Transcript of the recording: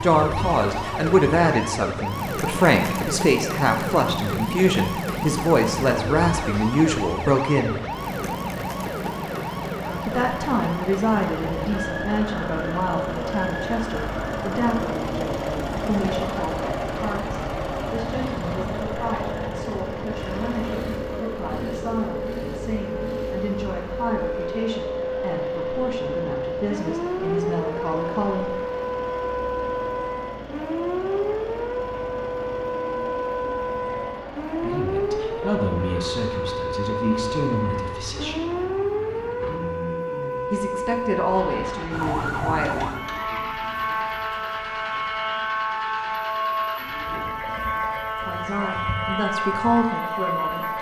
Jar paused and would have added something, but Frank, his face half flushed in confusion, his voice less rasping than usual, broke in. At that time, he resided in a decent mansion about a mile from the town of Chester, the Downford, whom we shall call Parks. This gentleman was the proprietor and sole Kirchner manager of a private asylum for the insane, and enjoyed high reputation and a proportionate amount of business in his melancholy calling. Other mere circumstances of the external metaphysician. He's expected always to remain quietly. Thus recalled him for a moment